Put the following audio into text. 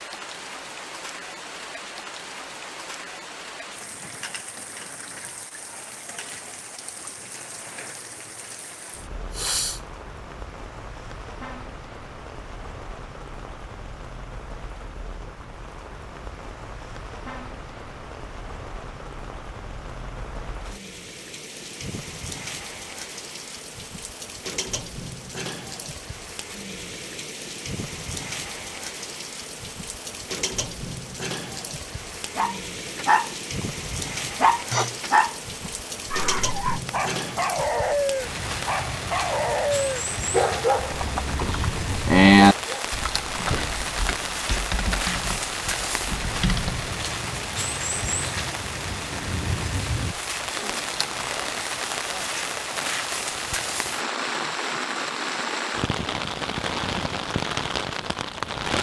(no speech)